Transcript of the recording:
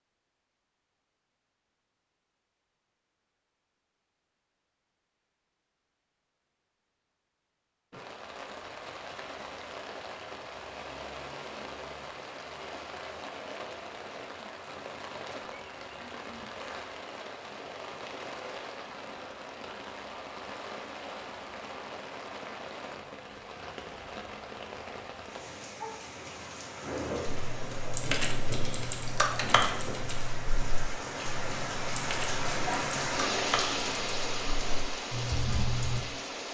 (no speech)